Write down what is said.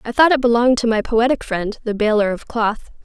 I thought it belonged to my poetic friend, the baler of cloth.